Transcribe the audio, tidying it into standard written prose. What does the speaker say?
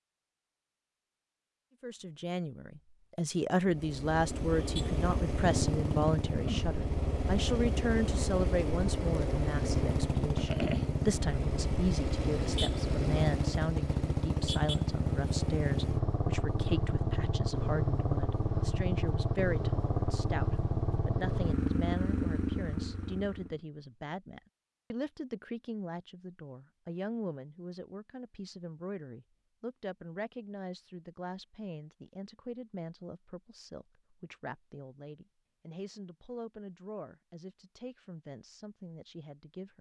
1st of January. As he uttered these last words, he could not repress an involuntary shudder. I shall return to celebrate once more the Mass of Expiation. This time it was easy to hear the steps of a man sounding through the deep silence on the rough stairs, which were caked with patches of hardened mud. The stranger was very tall and stout, but nothing in his manner or appearance denoted that he was a bad man. He lifted the creaking latch of the door. A young woman, who was at work on a piece of embroidery, looked up and recognized through the glass panes the antiquated mantle of purple silk which wrapped the old lady, and hastened to pull open a drawer as if to take from thence something that she had to give her.